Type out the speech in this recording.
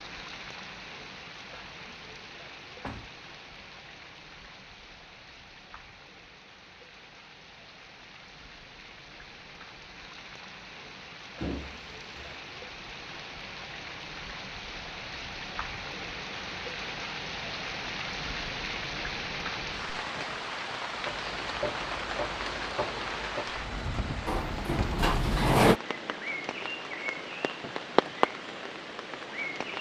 (no speech)